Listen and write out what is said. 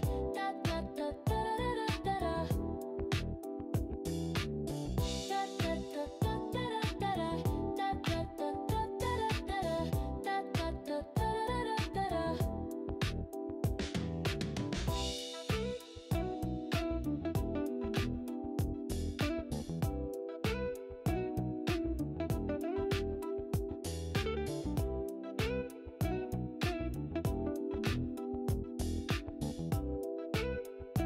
(no speech)